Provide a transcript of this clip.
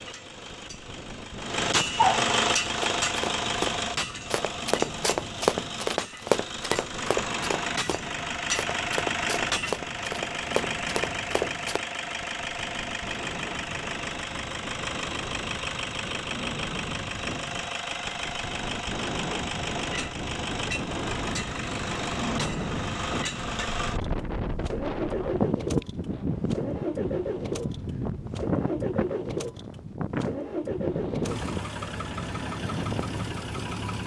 (no speech)